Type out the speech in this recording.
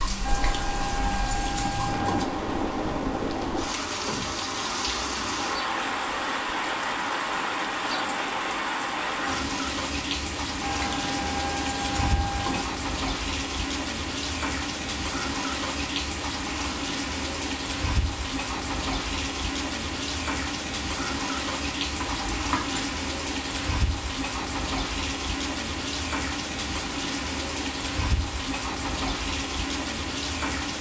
(no speech)